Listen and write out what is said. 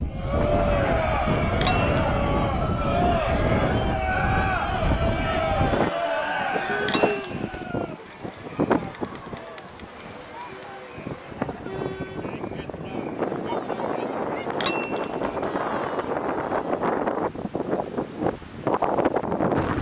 (no speech)